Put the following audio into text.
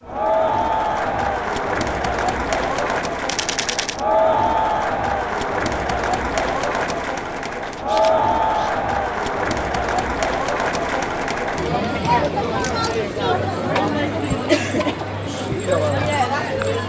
(no speech)